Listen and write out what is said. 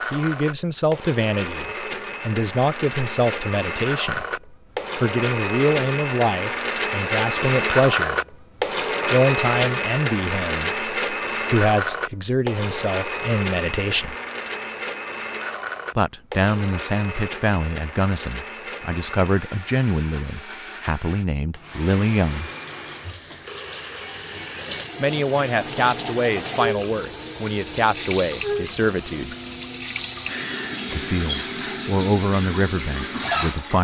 He who gives himself to vanity, and does not give himself to meditation, forgetting the real aim of life and grasping at pleasure, will in time envy him who has exerted himself in meditation. But down in the Sandpitch Valley at Gunnison, I discovered a genuine lily, happily named Lily Young. Many a one hath cast away his final worth, when he hath cast away his servitude. The field, or over on the riverbank, where the fire